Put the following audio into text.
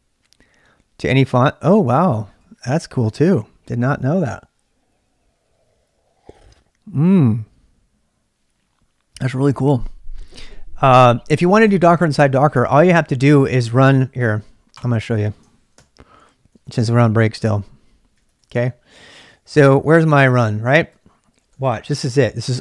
To any font. Oh, wow. That's cool too. Did not know that. That's really cool. If you want to do Docker inside Docker, all you have to do is run here. I'm going to show you since we're on break still. Okay. So where's my run, right? Watch. This is it. This is